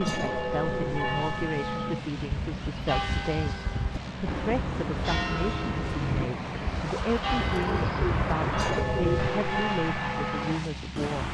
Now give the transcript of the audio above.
felt in the inauguration proceedings as was felt today. The threats of assassination had been made, and every room of the advance was heavily laden with the rumours of war.